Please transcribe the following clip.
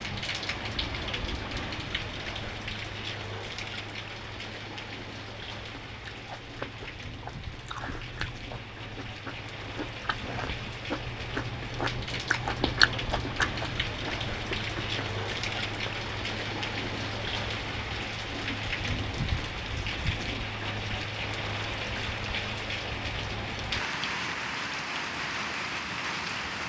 (no speech)